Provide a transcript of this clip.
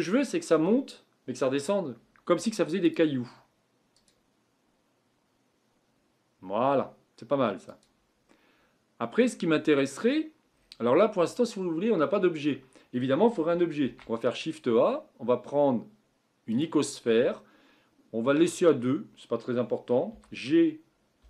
Ce que je veux, c'est que ça monte, mais que ça redescende, comme si que ça faisait des cailloux. Voilà, c'est pas mal ça. Après, ce qui m'intéresserait, alors là, pour l'instant, si vous voulez, on n'a pas d'objet. Évidemment, il faudrait un objet. On va faire Shift A, on va prendre une icosphère, on va le laisser à 2, c'est pas très important. G,